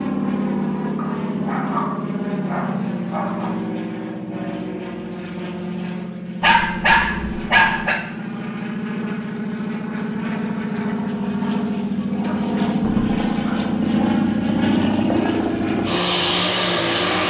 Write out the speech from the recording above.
(no speech)